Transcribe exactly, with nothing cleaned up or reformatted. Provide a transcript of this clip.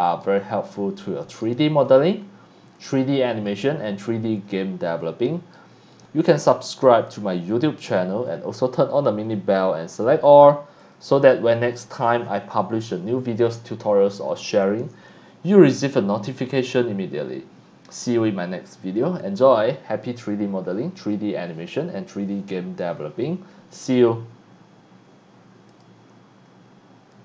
are very helpful to your three D modeling, three D animation, and three D game developing. You can subscribe to my YouTube channel and also turn on the mini bell and select all, so that when next time I publish a new videos, tutorials, or sharing, you receive a notification immediately. See you in my next video. Enjoy! Happy three D modeling, three D animation, and three D game developing. See you!